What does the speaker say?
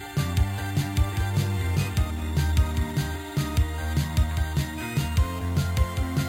(no speech)